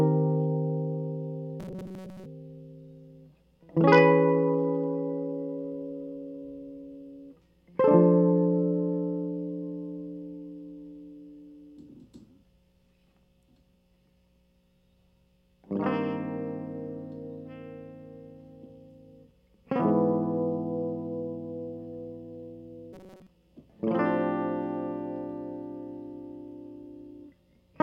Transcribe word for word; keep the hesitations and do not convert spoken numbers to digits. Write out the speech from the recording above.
(no speech)